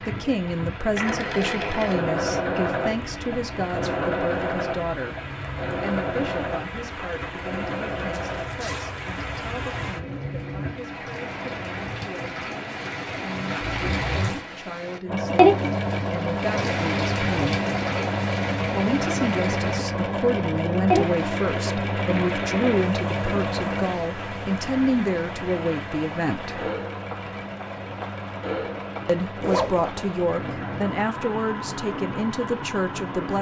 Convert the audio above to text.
The king, in the presence of Bishop Paulinus, gave thanks to his gods for the birth of his daughter, and the bishop on his part began to give thanks to Christ and to tell the king that one of his prayers could child in safety, and undoubtedly was coming. Mellitus and Justus accordingly went away first, and withdrew into the parts of Gaul, intending there to await the event. Was brought to York, and afterwards taken into the church of the Blessed